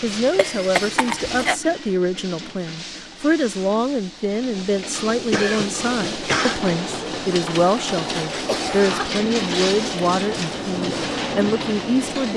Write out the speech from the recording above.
His nose, however, seems to upset the original plan, for it is long and thin and bent slightly to one side. The place, it is well sheltered. There is plenty of wood, water, and food, and looking eastward